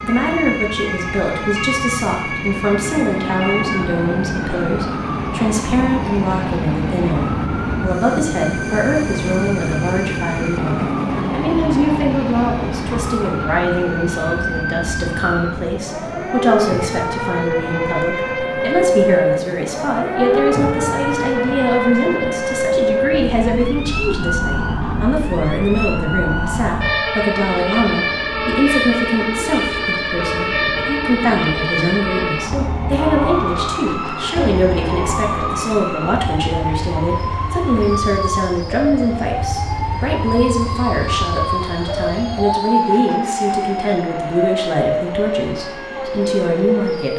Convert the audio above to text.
The matter of which it was built was just as soft, and formed similar towers and domes and pillars, transparent and rocking in the thin air, while above his head our earth is rolling like a large fiery ball. I mean those newfangled marbles, twisting and writhing themselves in the dust of commonplace, which also expect to find a reading public. It must be here on this very spot, yet there is not the slightest idea of resemblance. To such a degree has everything changed this night. On the floor, in the middle of the room, sat, like a Dalai Lama, the insignificant self of the person, quite confounded at his own greatness. They had a language, too. Surely nobody can expect that the soul of the watchman should understand it. Suddenly was heard the sound of drums and fifes. Bright blaze of fire shot up from time to time, and its ruddy gleams seemed to contend with the bluish light of the torches. Into our new market